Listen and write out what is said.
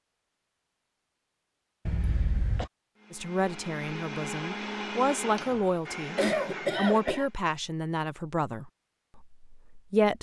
Hereditary in her bosom was, like her loyalty, a more pure passion than that of her brother. Yet,